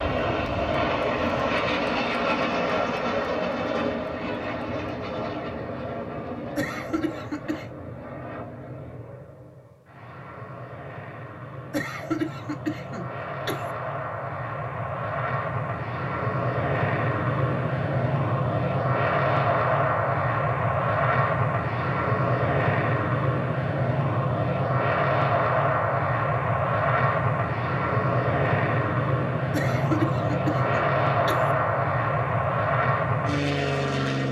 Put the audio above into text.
(no speech)